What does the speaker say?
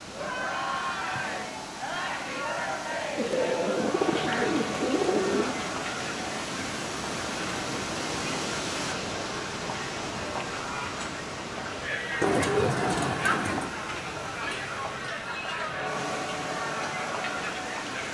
(no speech)